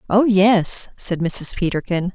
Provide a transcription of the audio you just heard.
"Oh, yes," said Mrs. Peterkin.